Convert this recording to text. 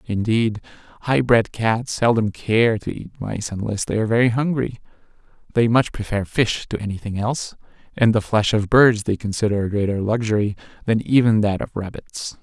Indeed, high-bred cats seldom care to eat mice unless they are very hungry. They much prefer fish to anything else, and the flesh of birds they consider a greater luxury than even that of rabbits.